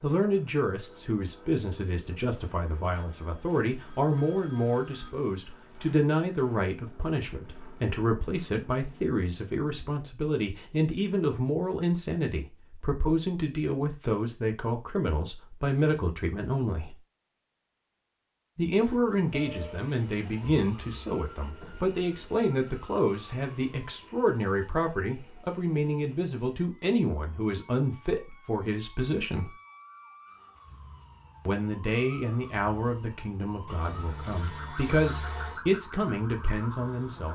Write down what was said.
The learned jurists whose business it is to justify the violence of authority are more and more disposed to deny the right of punishment, and to replace it by theories of irresponsibility and even of moral insanity, proposing to deal with those they call criminals by medical treatment only. The emperor engages them and they begin to sew at them, but they explain that the clothes have the extraordinary property of remaining invisible to anyone who is unfit for his position. When the day and the hour of the kingdom of God will come, because its coming depends on themselves